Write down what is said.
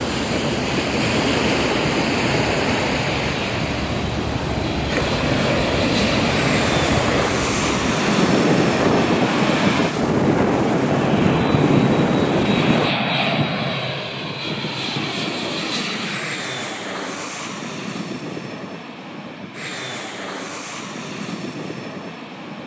(no speech)